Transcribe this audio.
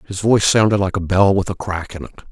His voice sounded like a bell with a crack in it.